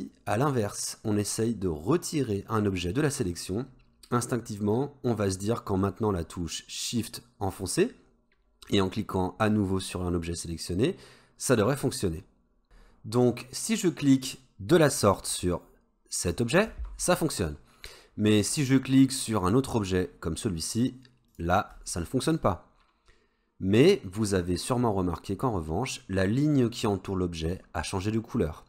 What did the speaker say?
à l'inverse, on essaye de retirer un objet de la sélection, instinctivement, on va se dire qu'en maintenant la touche Shift enfoncée, et en cliquant à nouveau sur un objet sélectionné, ça devrait fonctionner. Donc, si je clique de la sorte sur cet objet, ça fonctionne. Mais si je clique sur un autre objet comme celui-ci, là, ça ne fonctionne pas. Mais vous avez sûrement remarqué qu'en revanche, la ligne qui entoure l'objet a changé de couleur.